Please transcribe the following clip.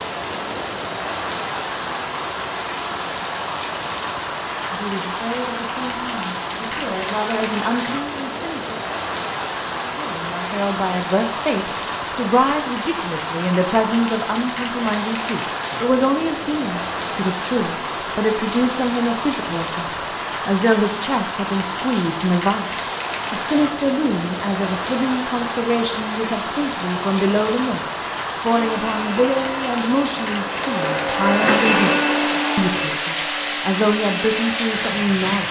Do the both at the same time. This world, rather, is an unkindly cynical place. Women are held by adverse fate to writhe ridiculously in the presence of uncompromising truth. It was only a feeling, it is true, but it produced on him a physical effect, as though his chest had been squeezed in a vice, a sinister loom as of a hidden conflagration was faintly from below the mist, falling upon the billowy and motionless sea of tyrant Egypt, physically so, as though he had bitten through something nausea.